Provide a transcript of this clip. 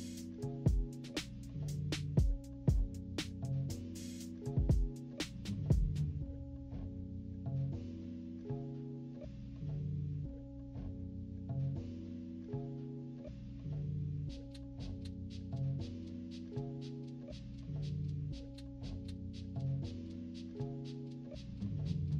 (no speech)